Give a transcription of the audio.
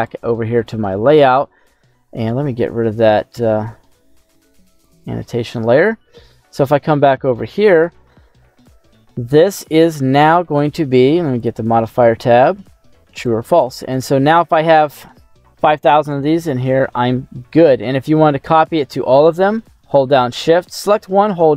Back over here to my layout, and let me get rid of that annotation layer. So if I come back over here, this is now going to be, let me get the modifier tab, true or false. And so now if I have 5,000 of these in here, I'm good. And if you want to copy it to all of them, hold down Shift, select one, hold